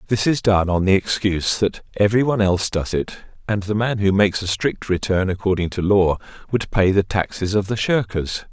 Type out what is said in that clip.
This is done on the excuse that everyone else does it, and the man who makes a strict return according to law would pay the taxes of the shirkers.